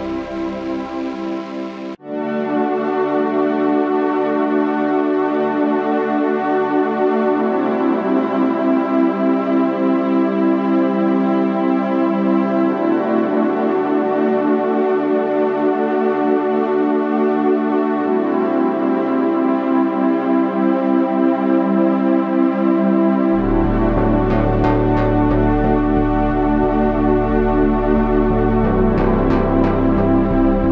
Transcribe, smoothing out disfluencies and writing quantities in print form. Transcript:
(no speech)